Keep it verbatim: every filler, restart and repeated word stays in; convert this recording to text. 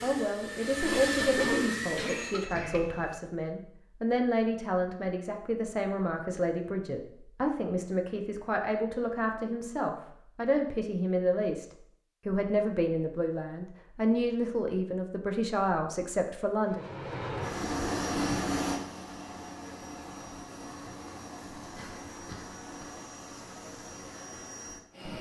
Oh well, it isn't altogether his fault that she attracts all types of men. And then Lady Tallant made exactly the same remark as Lady Bridget. I think Mister Macheath is quite able to look after himself. I don't pity him in the least. Who had never been in the Blue Land, and knew little even of the British Isles except for London.